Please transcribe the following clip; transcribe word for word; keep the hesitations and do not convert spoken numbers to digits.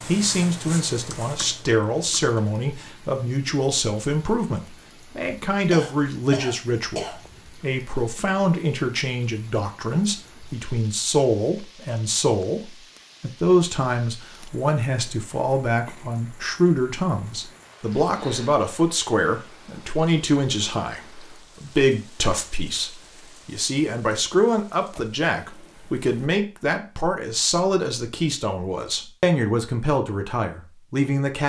He seems to insist upon a sterile ceremony of mutual self-improvement, a kind of religious ritual, a profound interchange of doctrines between soul and soul. At those times, one has to fall back on shrewder tongues. The block was about a foot square and twenty-two inches high. A big, tough piece. You see, and by screwing up the jack, we could make that part as solid as the keystone was. The Spaniard was compelled to retire, leaving the